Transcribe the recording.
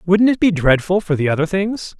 Wouldn't it be dreadful for the other things?